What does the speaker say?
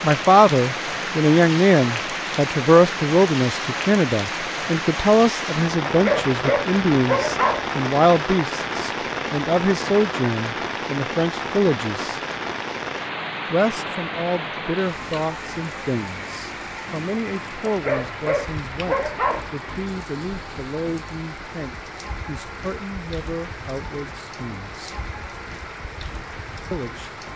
My father, when a young man, had traversed the wilderness to Canada, and could tell us of his adventures with Indians and wild beasts, and of his sojourn in the French villages. Rest from all bitter thoughts and things. How many a poor one's blessings went with thee beneath the low green tent, whose curtain never outward swings. Village